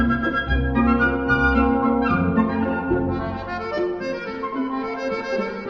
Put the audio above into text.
(no speech)